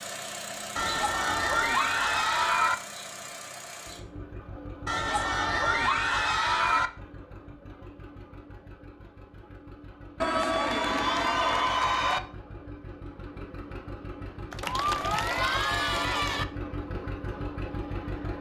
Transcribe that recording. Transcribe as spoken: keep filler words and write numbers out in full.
(no speech)